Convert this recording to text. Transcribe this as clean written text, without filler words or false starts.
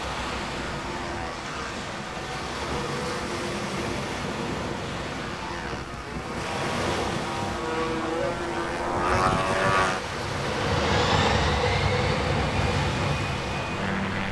(no speech)